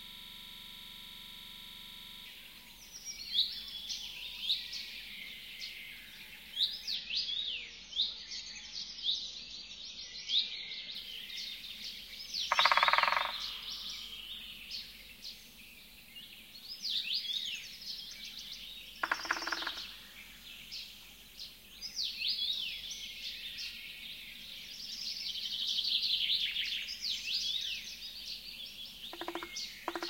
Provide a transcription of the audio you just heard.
(no speech)